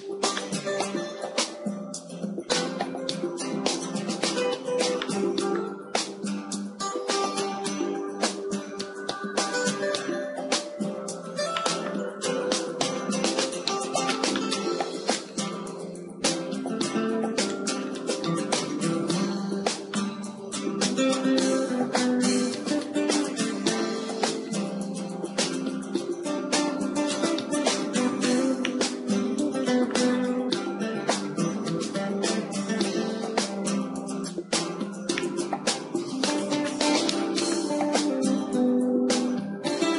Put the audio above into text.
(no speech)